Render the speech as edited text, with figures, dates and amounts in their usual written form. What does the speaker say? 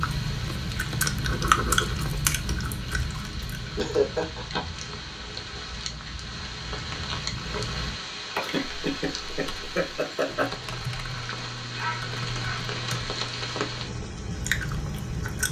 (no speech)